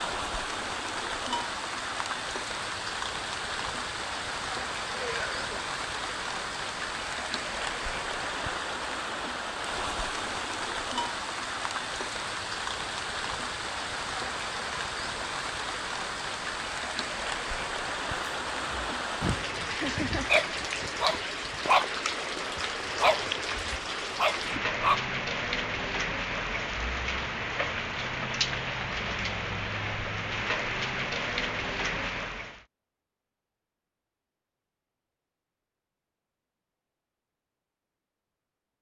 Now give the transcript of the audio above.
(no speech)